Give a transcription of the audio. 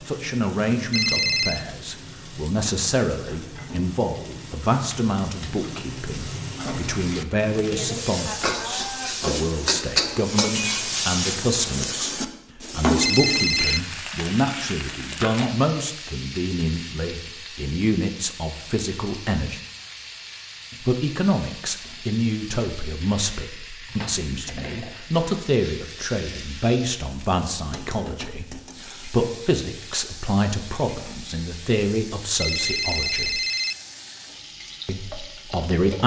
Such an arrangement of affairs will necessarily involve a vast amount of bookkeeping between the various authorities, the World State Government and the customers, and this bookkeeping will naturally be done most conveniently in units of physical energy. But economics in utopia must be, it seems to me, not a theory of trading based on bad psychology, but physics applied to problems in the theory of sociology, of the